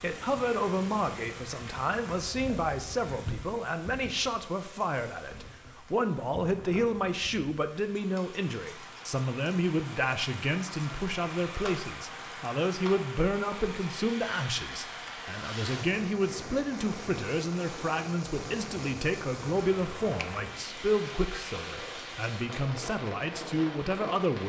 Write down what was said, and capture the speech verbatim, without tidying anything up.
It hovered over Margate for some time, was seen by several people, and many shots were fired at it. One ball hit the heel of my shoe, but did me no injury. Some of them he would dash against and push out of their places. Others he would burn up and consume to ashes. And others again he would split into fritters, and their fragments would instantly take a globular form, like spilled quicksilver, and become satellites to whatever other